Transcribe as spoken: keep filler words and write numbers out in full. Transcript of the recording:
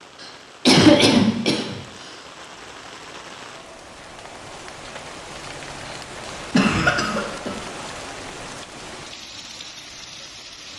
(no speech)